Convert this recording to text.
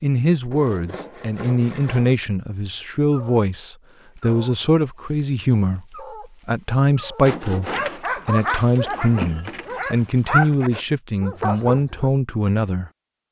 In his words, and in the intonation of his shrill voice, there was a sort of crazy humor, at times spiteful, and at times cringing, and continually shifting from one tone to another.